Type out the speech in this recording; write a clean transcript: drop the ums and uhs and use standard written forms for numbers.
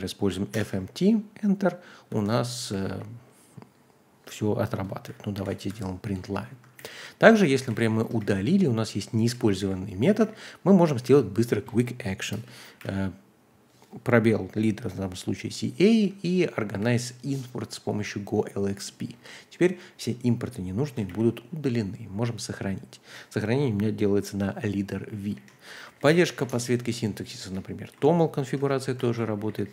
используем FMT, Enter, у нас все отрабатывает. Ну, давайте сделаем printLine. Также, если, например, мы удалили, у нас есть неиспользованный метод, мы можем сделать быстро Quick Action. Пробел leader, в данном случае CA, и Organize Import с помощью GoLXP. Теперь все импорты ненужные будут удалены. Можем сохранить. Сохранение у меня делается на leader V. Поддержка подсветки синтаксиса, например, TOML конфигурация тоже работает.